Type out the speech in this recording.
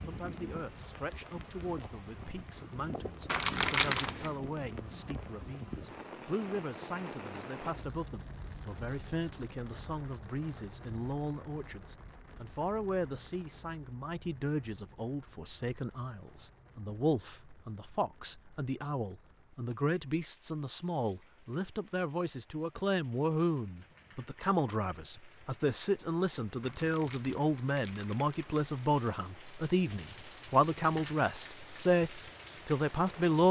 Sometimes the earth stretched up towards them with peaks of mountains, sometimes it fell away in steep ravines. Blue rivers sang to them as they passed above them, or very faintly came the song of breezes in lone orchards, and far away the sea sang mighty dirges of old forsaken isles. And the wolf and the fox and the owl and the great beasts and the small lift up their voices to acclaim Wohoon. But the camel drivers, as they sit and listen to the tales of the old men in the marketplace of Bodrahan at evening, while the camels rest, say, till they passed below